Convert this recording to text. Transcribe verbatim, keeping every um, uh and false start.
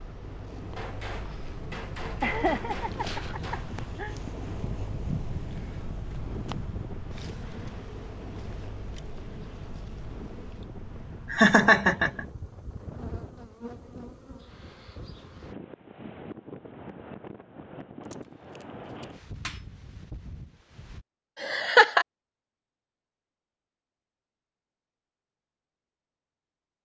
(no speech)